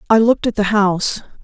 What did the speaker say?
I looked at the house.